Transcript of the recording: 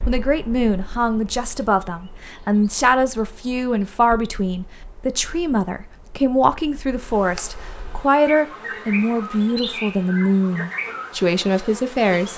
When the great moon hung just above them, and the shadows were few and far between, the Tree Mother came walking through the forest, quieter and more beautiful than the moon. Situation of his affairs